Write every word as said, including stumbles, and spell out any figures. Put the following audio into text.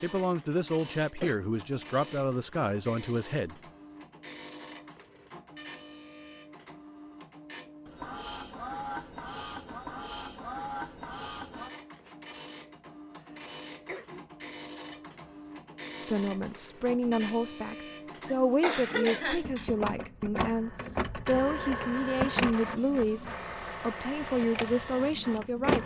It belongs to this old chap here who has just dropped out of the skies onto his head. Sir Norman, springing on horseback, so away with you quick as you like, and, through his mediation with Louis, obtain for you the restoration of your right.